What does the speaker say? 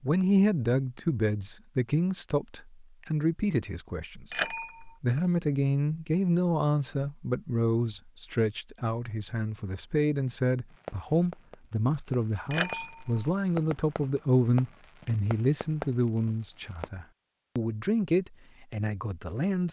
When he had dug 2 beds the king stopped and repeated his questions. The hermit again gave no answer, but rose, stretched out his hand for the spade, and said: Pahom, the master of the house, was lying on the top of the oven, and he listened to the woman's chatter. "I would drink it, and I got the land